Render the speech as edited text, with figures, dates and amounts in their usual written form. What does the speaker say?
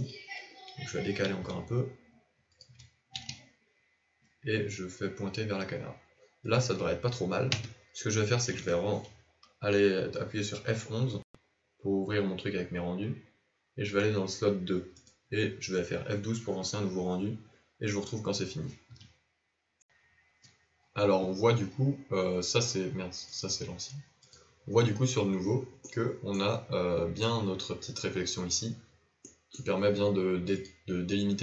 Donc je vais décaler encore un peu. Et je fais pointer vers la caméra. Là, ça devrait être pas trop mal. Ce que je vais faire, c'est que je vais aller appuyer sur F11 pour ouvrir mon truc avec mes rendus. Et je vais aller dans le slot 2. Et je vais faire F12 pour lancer un nouveau rendu. Et je vous retrouve quand c'est fini. Alors on voit du coup, ça c'est l'ancien. On voit du coup sur le nouveau qu'on a bien notre petite réflexion ici, qui permet bien de délimiter